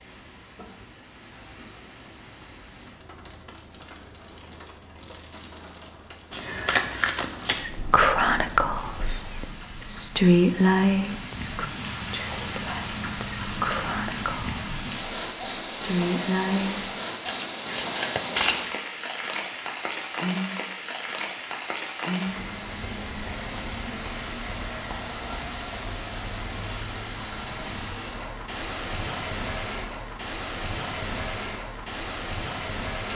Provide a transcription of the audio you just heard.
Chronicles, streetlight, Chronicles, streetlight.